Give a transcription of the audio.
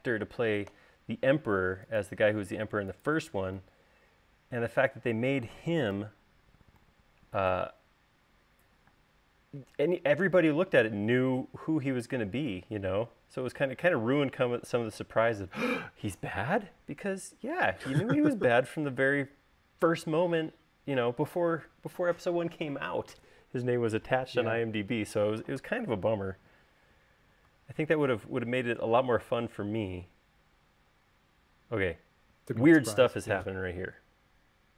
to play the Emperor as the guy who was the Emperor in the first one, and the fact that they made him, everybody who looked at it knew who he was going to be, you know. So it was kind of ruined some of the surprise of he's bad, because yeah, you knew he was bad from the very first moment, you know, before episode 1 came out. His name was attached on IMDb, so it was kind of a bummer. I think that would have made it a lot more fun for me. Okay, weird stuff is happening right here.